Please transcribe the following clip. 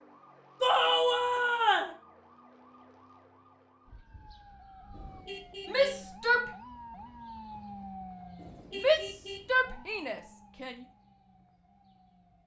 Boa! Mr. Penis, can